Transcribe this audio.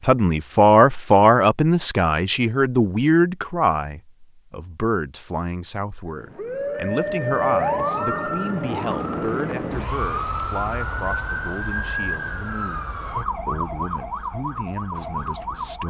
Suddenly, far, far up in the sky, she heard the weird cry of birds flying southward, and lifting her eyes, the queen beheld bird after bird fly across the golden shield of the moon. Old woman, who the animals noticed was